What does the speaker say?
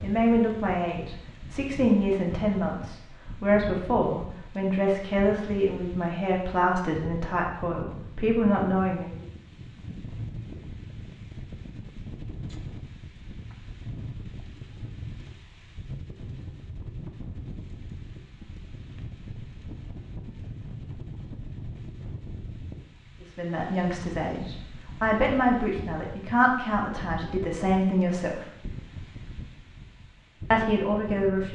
It may went off my age, 16 years and 10 months, whereas before, when dressed carelessly and with my hair plastered in a tight coil, people not knowing me. Than that youngster's age. I bet my boots now that you can't count the times you did the same thing yourself. As he had altogether refused.